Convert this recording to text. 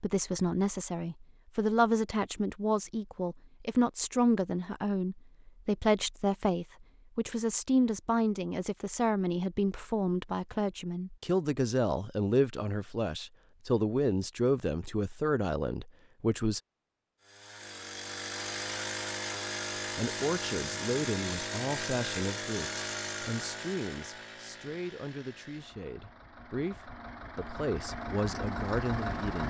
But this was not necessary, for the lover's attachment was equal, if not stronger than her own. They pledged their faith, which was esteemed as binding as if the ceremony had been performed by a clergyman. Killed the gazelle and lived on her flesh, till the winds drove them to a third island, which was an orchard laden with all fashion of fruits, and streams strayed under the tree shade. Brief, the place was a Garden of Eden.